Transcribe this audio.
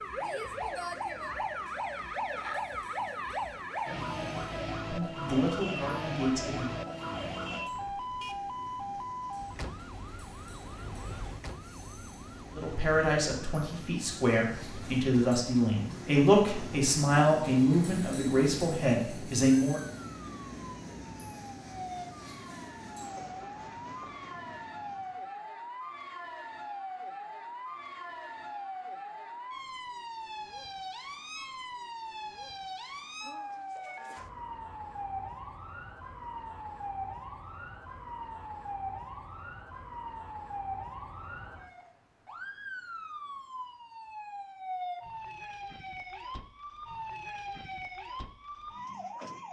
Little paradise of 20 feet square into the dusty lane. A look, a smile, a movement of the graceful head is a more...